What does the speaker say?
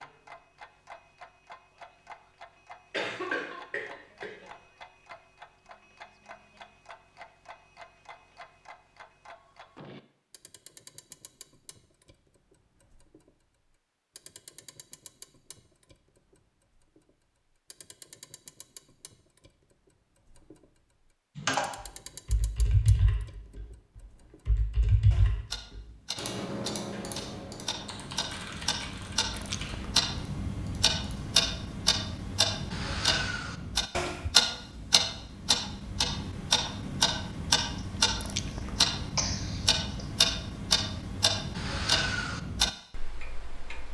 (no speech)